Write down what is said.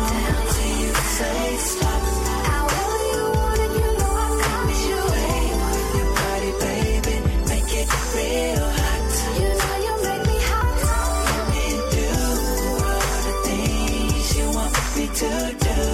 (no speech)